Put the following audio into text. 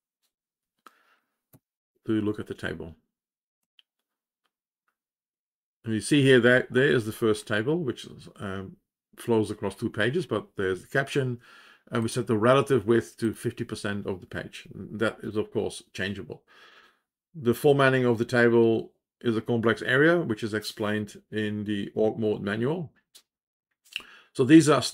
to look at the table. And you see here that there is the first table, which flows across 2 pages, but there's the caption, and we set the relative width to 50% of the page. That is, of course, changeable. The formatting of the table is a complex area, which is explained in the org mode manual. So these are